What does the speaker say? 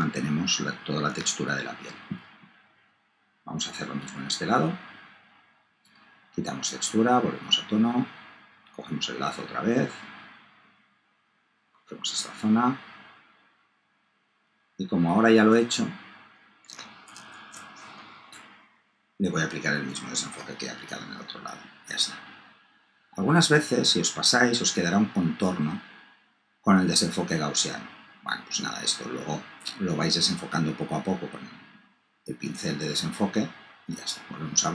mantenemos toda la textura de la piel. Vamos a hacer lo mismo en este lado. Quitamos textura, volvemos a tono, cogemos el lazo otra vez, cogemos esta zona y como ahora ya lo he hecho, le voy a aplicar el mismo desenfoque que he aplicado en el otro lado. Ya está. Algunas veces, si os pasáis, os quedará un contorno con el desenfoque gaussiano. Bueno, pues nada, esto luego lo vais desenfocando poco a poco con el pincel de desenfoque y ya está. Volvemos a